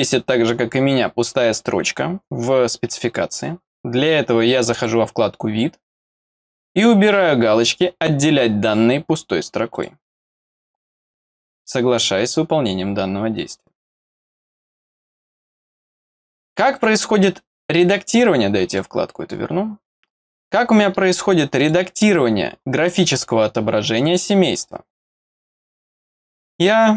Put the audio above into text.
Если так же, как и меня, пустая строчка в спецификации. Для этого я захожу во вкладку «Вид» и убираю галочки «Отделять данные пустой строкой». Соглашаясь с выполнением данного действия. Как происходит редактирование? Дайте я вкладку эту верну. Как у меня происходит редактирование графического отображения семейства? Я